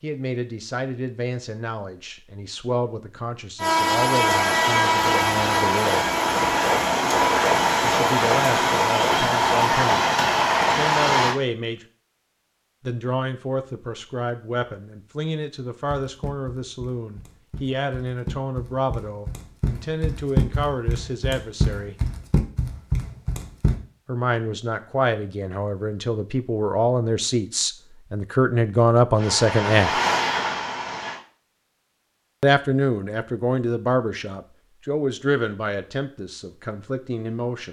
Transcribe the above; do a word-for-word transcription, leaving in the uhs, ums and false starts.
He had made a decided advance in knowledge, and he swelled with the consciousness that already he had come to be a man of the world. This should be the last of all past unfinished. Stand out of the way, Major. Then drawing forth the prescribed weapon and flinging it to the farthest corner of the saloon, he added in a tone of bravado, intended to encowardice his adversary. Her mind was not quiet again, however, until the people were all in their seats, and the curtain had gone up on the second act. That afternoon, after going to the barber shop, Joe was driven by a tempest of conflicting emotions.